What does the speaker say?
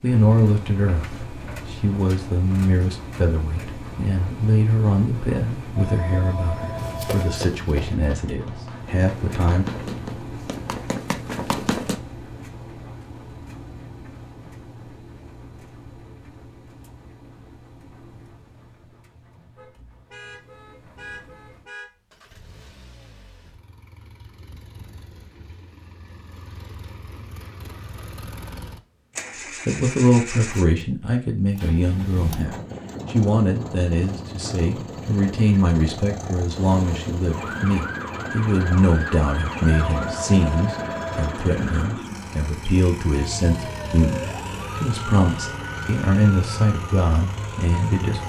Leonora lifted her up. She was the merest featherweight, and laid her on the bed with her hair about her. For the situation as it is, half the time, but with a little preparation, I could make a young girl happy. She wanted, that is to say, to retain my respect for as long as she lived with me. It would no doubt have made him scenes, have threatened him, have appealed to his sense of humor. It was promising. We are in the sight of God, and it just